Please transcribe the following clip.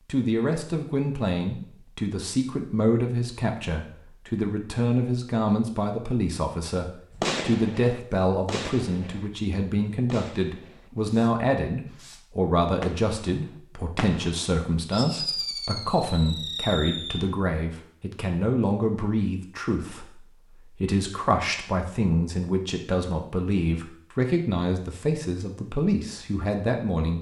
To the arrest of Gwynplaine, to the secret mode of his capture, to the return of his garments by the police officer, to the death bell of the prison to which he had been conducted, was now added, or rather adjusted, portentous circumstance, a coffin carried to the grave. It can no longer breathe truth. It is crushed by things in which it does not believe. Recognized the faces of the police who had that morning